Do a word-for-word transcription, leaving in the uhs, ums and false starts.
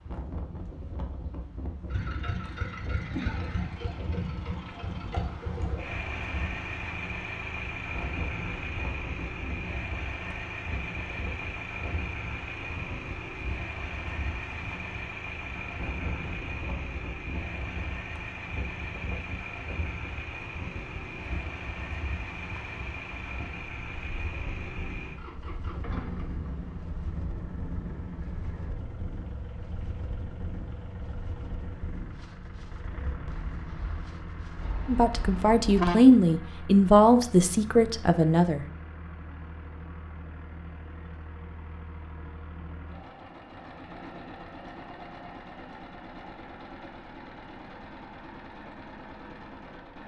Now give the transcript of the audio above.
About to confide to you plainly involves the secret of another.